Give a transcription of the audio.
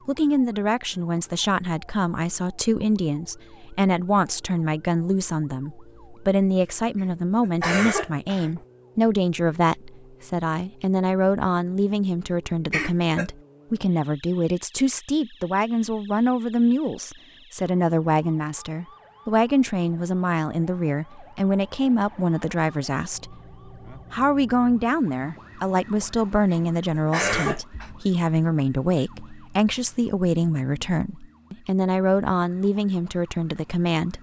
Looking in the direction whence the shot had come, I saw 2 Indians, and at once turned my gun loose on them. But in the excitement of the moment I missed my aim. "No danger of that," said I, and then I rode on, leaving him to return to the command. "We can never do it. It's too steep. The wagons will run over the mules," said another wagon master. The wagon train was a mile in the rear, and when it came up, one of the drivers asked, "How are we going down there?" A light was still burning in the general's tent, he having remained awake, anxiously awaiting my return. And then I rode on, leaving him to return to the command.